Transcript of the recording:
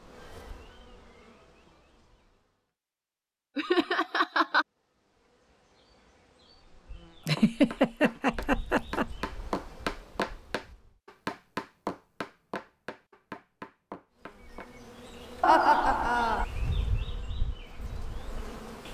(no speech)